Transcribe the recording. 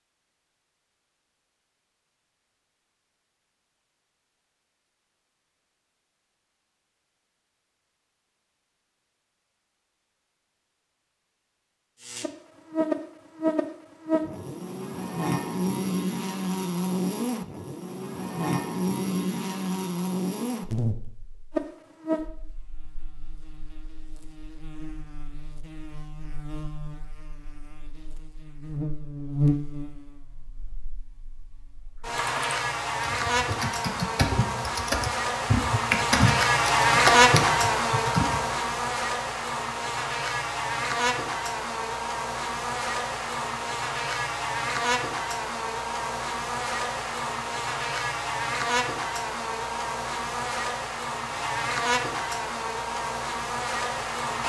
(no speech)